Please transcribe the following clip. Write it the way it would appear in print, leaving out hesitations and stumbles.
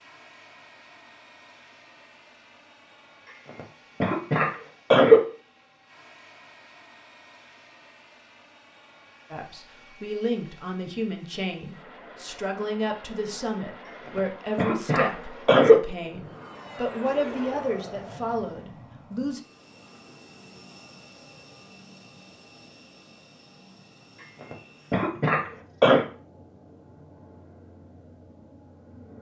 We linked on the human chain, struggling up to the summit where every step was a pain. But what of the others that followed, losing